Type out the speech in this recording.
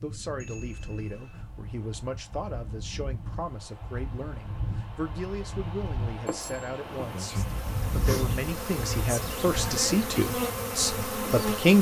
Though sorry to leave Toledo, where he was much thought of as showing promise of great learning, Virgilius would willingly have set out at once. But there were many things he had first to see to. But the king